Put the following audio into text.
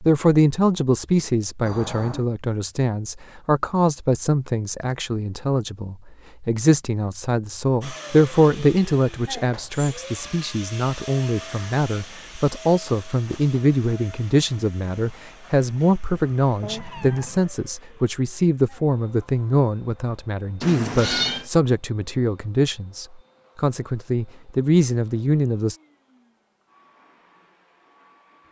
Therefore, the intelligible species by which our intellect understands are caused by some things actually intelligible, existing outside the soul. Therefore, the intellect which abstracts the species not only from matter, but also from the individuating conditions of matter, has more perfect knowledge than the senses, which receive the form of the thing known without matter indeed, but subject to material conditions. Consequently, the reason of the union of the